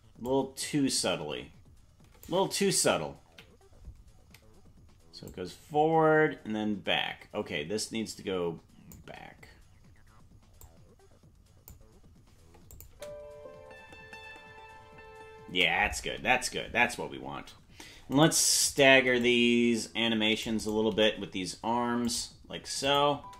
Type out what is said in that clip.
A little too subtly. A little too subtle. So it goes forward and then back. Okay, this needs to go back. Yeah, that's good. That's good. That's what we want. And let's stagger these animations a little bit with these arms, like so.